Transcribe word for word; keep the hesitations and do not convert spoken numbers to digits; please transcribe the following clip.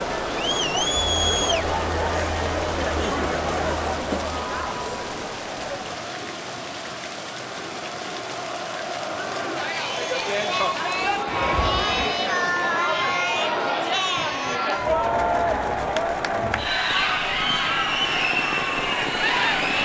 (no speech)